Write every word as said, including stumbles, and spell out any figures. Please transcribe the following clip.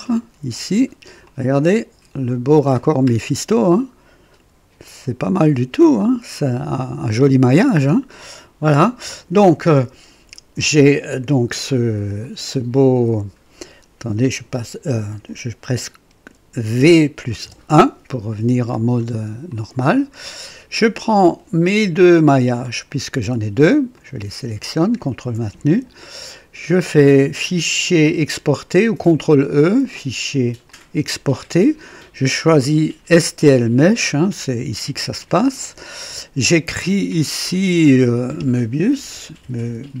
ici. Regardez, le beau raccord Mephisto, hein. C'est pas mal du tout, hein. C'est un, un joli maillage, hein. Voilà, donc euh, j'ai donc ce, ce beau, attendez, je passe, euh, je presse V plus un pour revenir en mode euh, normal. Je prends mes deux maillages, puisque j'en ai deux, je les sélectionne, contrôle maintenu. Je fais fichier exporter ou contrôle E, fichier exporter. Je choisis S T L Mesh, hein, c'est ici que ça se passe. J'écris ici euh, Möbius,